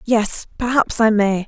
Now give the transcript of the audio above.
Yes, perhaps I may.